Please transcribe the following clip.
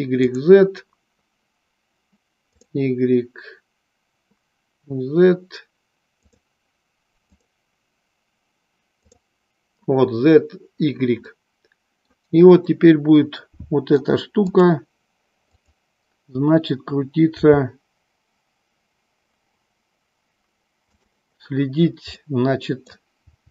YZ, вот Z, Y. И вот теперь будет вот эта штука, значит, крутиться, следить, значит,